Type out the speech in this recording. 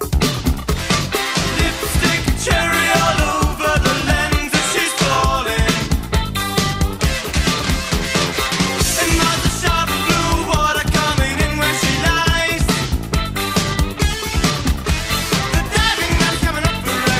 (no speech)